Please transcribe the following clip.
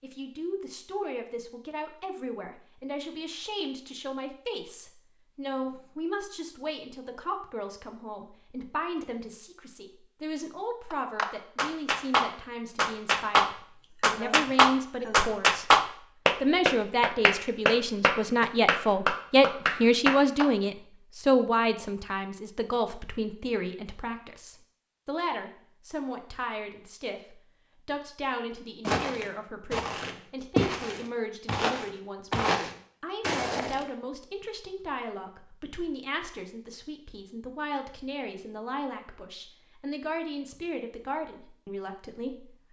If you do, the story of this will get out everywhere, and I shall be ashamed to show my face. No, we must just wait until the Copp girls come home, and bind them to secrecy. There is an old proverb that really seems at times to be inspired. It never rains, but it pours. The measure of that day's tribulations was not yet full, yet here she was doing it. So wide sometimes is the gulf between theory and practice. The latter, somewhat tired and stiff, ducked down into the interior of her prison, and thankfully emerged into liberty once more. I imagined out a most interesting dialogue between the asters and the sweet peas and the wild canaries in the lilac bush and the guardian spirit of the garden, reluctantly.